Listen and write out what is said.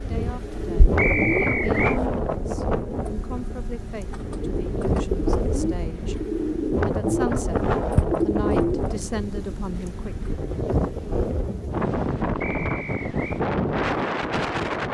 Day after day, the angels incomparably faithful to the illusions of the stage, and at sunset the night descended upon him quickly.